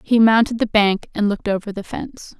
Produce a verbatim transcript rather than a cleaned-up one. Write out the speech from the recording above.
He mounted the bank and looked over the fence.